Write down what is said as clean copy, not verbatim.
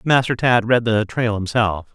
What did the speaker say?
Master Tad read the trail himself.